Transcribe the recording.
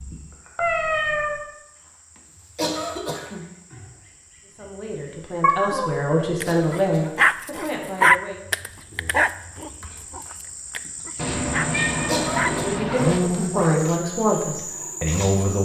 Some later to plant elsewhere or to send away. The plant by the way. It would be difficult to find what is wanted. Heading over the